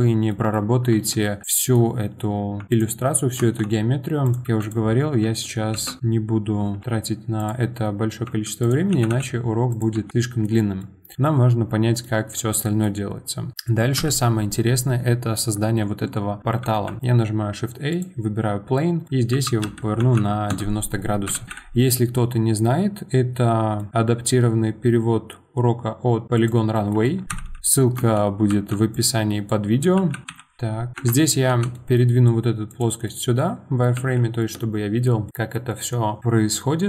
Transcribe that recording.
вы не проработаете всю эту иллюстрацию, всю эту геометрию. Я уже говорил, я сейчас не буду тратить на это большое количество времени, иначе урок будет слишком длинным. Нам важно понять, как все остальное делается. Дальше самое интересное — это создание вот этого портала. Я нажимаю Shift-A, выбираю Plane, и здесь я его поверну на 90 градусов. Если кто-то не знает, это адаптированный перевод урока от Polygon Runway. Ссылка будет в описании под видео. Так, здесь я передвину вот эту плоскость сюда, в wireframe, то есть чтобы я видел, как это все происходит.